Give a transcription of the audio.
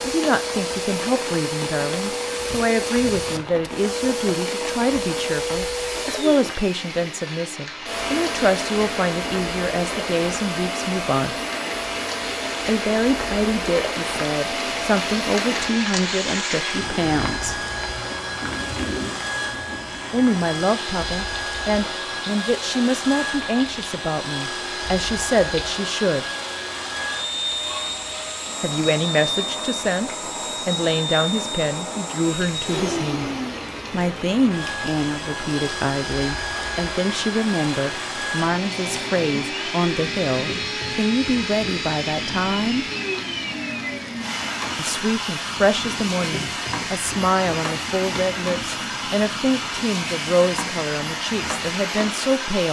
I do not think you can help grieving, darling, though I agree with you that it is your duty to try to be cheerful, as well as patient and submissive, and I trust you will find it easier as the days and weeks move on. A very tidy bit, he said, something over 250 pounds. Only my love, Papa, and that she must not be anxious about me, as she said that she should. Have you any message to send? And laying down his pen, he drew her to his knee. My thing, Anna repeated idly, and then she remembered Marnus's phrase on the hill, "Can you be ready by that time?" And sweet and fresh as the morning, a smile on the full red lips, and a faint tinge of rose color on the cheeks that had been so pale